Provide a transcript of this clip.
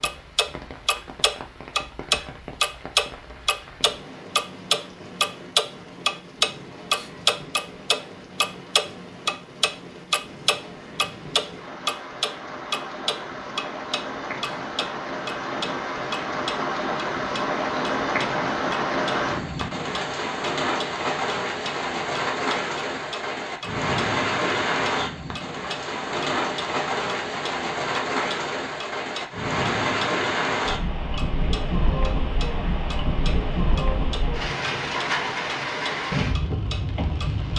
(no speech)